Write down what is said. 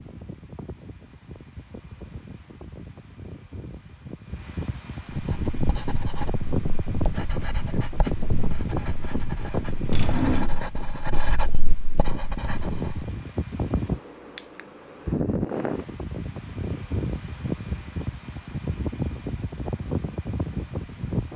(no speech)